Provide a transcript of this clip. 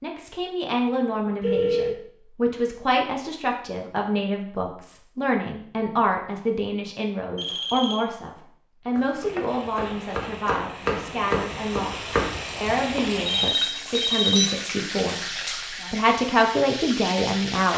Next came the Anglo-Norman invasion, which was quite as destructive of native books, learning, and art as the Danish inroads, or more so; and most of the old volumes that survived were scattered and lost ere of the year 664. I had to calculate the day and the hour